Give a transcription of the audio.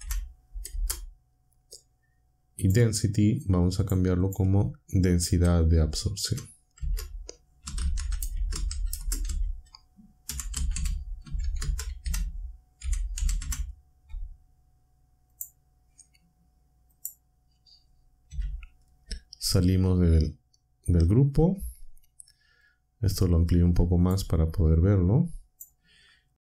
Y density vamos a cambiarlo como densidad de absorción. Salimos del grupo. Esto lo amplío un poco más para poder verlo.